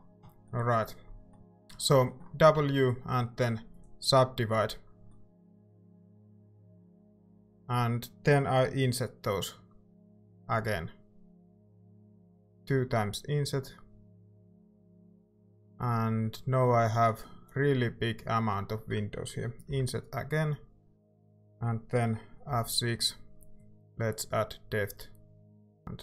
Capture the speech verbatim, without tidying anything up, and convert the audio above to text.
All right. So W and then subdivide. And then I inset those again. Two times inset. And now I have really big amount of windows here. Inset again. And then F six. Let's add depth. And